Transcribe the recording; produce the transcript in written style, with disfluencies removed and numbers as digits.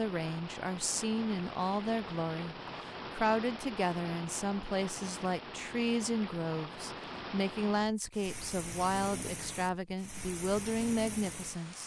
the range are seen in all their glory, crowded together in some places like trees in groves, making landscapes of wild, extravagant, bewildering magnificence